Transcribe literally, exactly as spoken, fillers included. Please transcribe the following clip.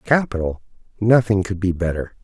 Capital. Nothing could be better.